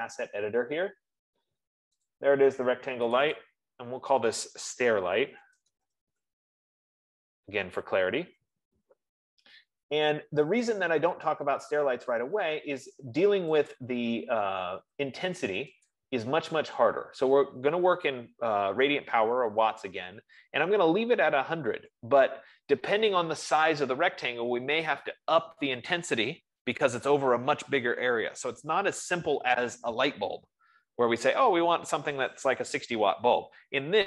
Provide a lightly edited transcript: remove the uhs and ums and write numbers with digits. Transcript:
asset editor here. There it is, the rectangle light, and we'll call this stair light, again, for clarity. And the reason that I don't talk about stair lights right away is dealing with the intensity is much, much harder. So we're gonna work in radiant power or watts again, and I'm gonna leave it at 100, but depending on the size of the rectangle, we may have to up the intensity because it's over a much bigger area. So it's not as simple as a light bulb where we say, oh, we want something that's like a 60-watt bulb. In this,